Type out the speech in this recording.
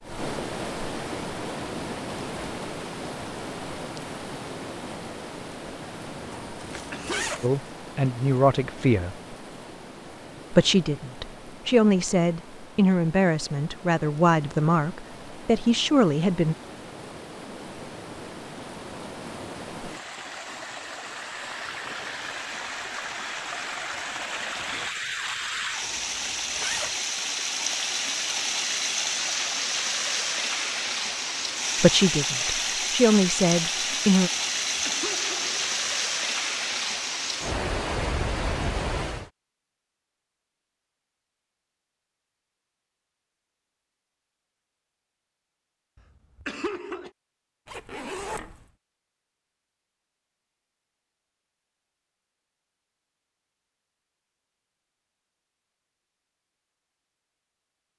And neurotic fear. But she didn't. She only said, in her embarrassment, rather wide of the mark, that he surely had been... But she didn't. She only said, in her...